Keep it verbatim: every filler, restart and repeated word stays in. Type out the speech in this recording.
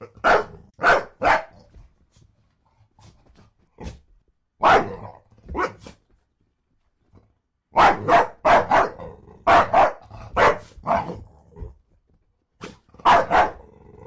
(no speech)